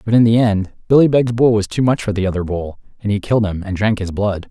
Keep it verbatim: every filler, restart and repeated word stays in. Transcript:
But in the end, Billy Beg's bull was too much for the other bull, and he killed him and drank his blood.